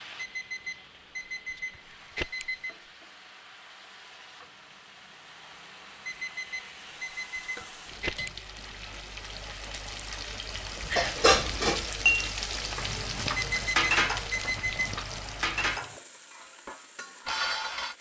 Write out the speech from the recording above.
(no speech)